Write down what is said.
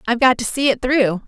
I've got to see it through.